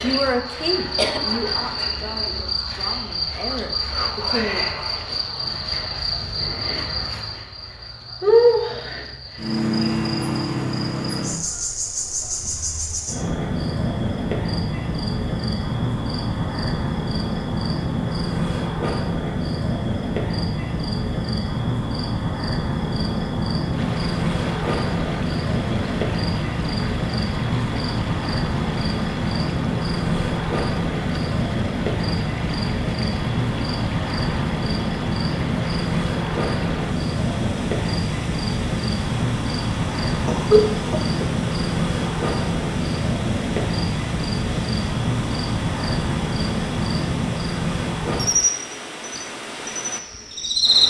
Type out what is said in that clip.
You are a king. You ought to guard against wrong and error. The king.